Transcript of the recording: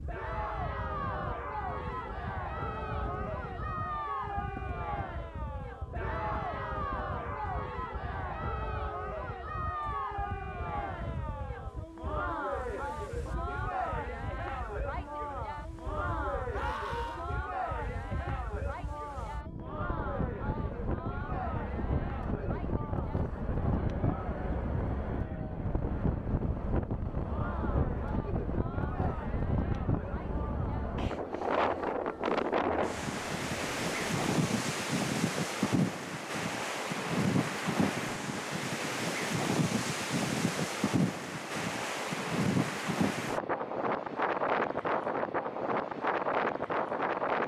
(no speech)